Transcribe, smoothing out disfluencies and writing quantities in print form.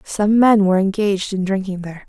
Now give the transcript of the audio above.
Some men were engaged in drinking there.